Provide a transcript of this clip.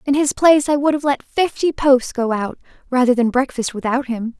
In his place, I would have let 50 posts go out rather than breakfast without him.